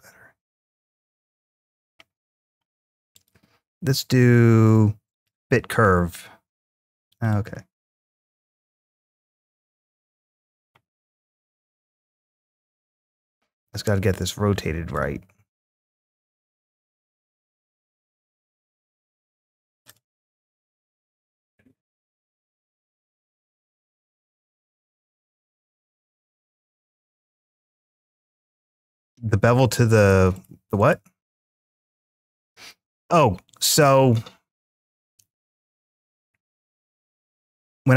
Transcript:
better. Let's do bit curve. Okay. Just got to get this rotated right. The bevel to the what? Oh, so when